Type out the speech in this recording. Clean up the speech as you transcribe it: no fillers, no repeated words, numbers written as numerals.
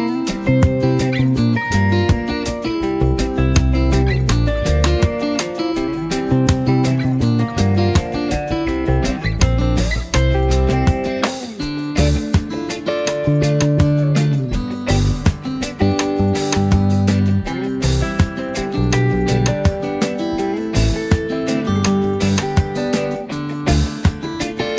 (no speech)